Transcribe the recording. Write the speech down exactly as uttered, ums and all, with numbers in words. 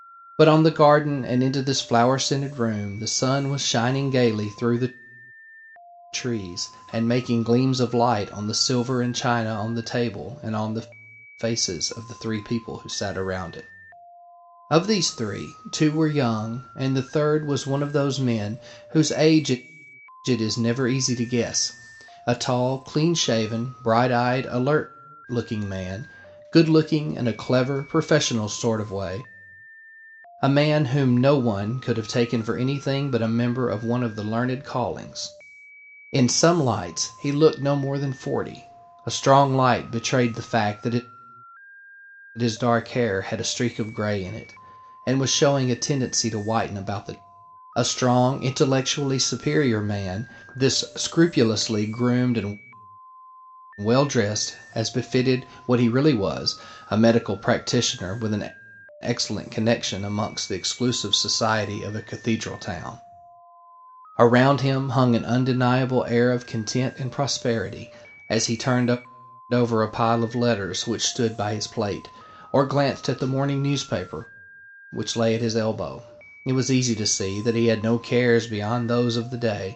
But on the garden and into this flower scented room the sun was shining gaily through the trees, and making gleams of light on the silver and china on the table and on the faces of the three people who sat around it. Of these three, two were young, and the third was one of those men whose age it is never easy to guess. A tall, clean-shaven, bright-eyed, alert-looking man, good-looking in a clever, professional sort of way. A man whom no one could have taken for anything but a member of one of the learned callings. In some lights he looked no more than forty. A strong light betrayed the fact that his dark hair had a streak of gray in it, and was showing a tendency to whiten about the A strong, intellectually superior man, this scrupulously groomed and well-dressed, as befitted what he really was, a medical practitioner with an excellent connection amongst the exclusive society of a cathedral town. Around him hung an undeniable air of content and prosperity, as he turned over a pile of letters which stood by his plate, or glanced at the morning newspaper which lay at his elbow. It was easy to see that he had no cares beyond those of the day,